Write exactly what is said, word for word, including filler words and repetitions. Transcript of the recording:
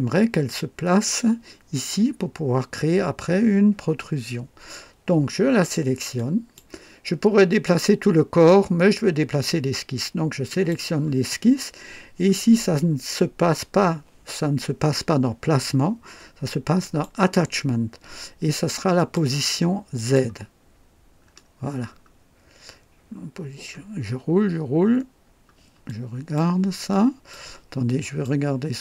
J'aimerais qu'elle se place ici pour pouvoir créer après une protrusion. Donc je la sélectionne. Je pourrais déplacer tout le corps, mais je veux déplacer l'esquisse. Donc je sélectionne l'esquisse. Et ici, ça ne se passe pas, ça ne se passe pas dans placement, ça se passe dans attachment. Et ça sera la position Z. Voilà. Je roule, je roule. Je regarde ça. Attendez, je vais regarder